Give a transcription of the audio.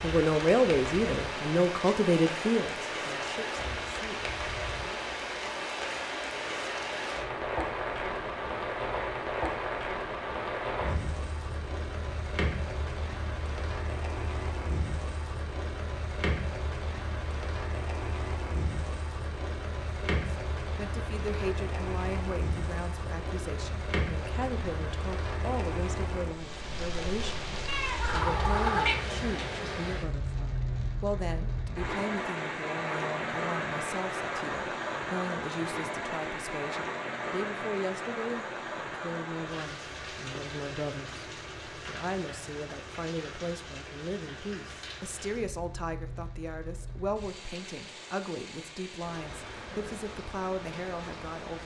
There were no railways either, and no cultivated fields. Meant to feed their hatred and lie in wait for grounds for accusation. And Caterpillar talked all the rest of her life of revelation, and the whole and true to be a butterfly. Well then, to be plain with you, I wanted myself, said Tito, knowing it was useless to try persuasion. The day before yesterday, I killed my wife and one of my brothers. But I must see about finding a place where I can live in peace. Mysterious old tiger, thought the artist, well worth painting, ugly, with deep lines. Looks as if the plow and the harrow had gone over